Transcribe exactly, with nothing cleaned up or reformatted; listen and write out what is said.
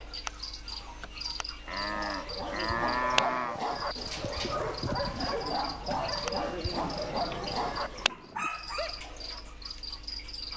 (no speech)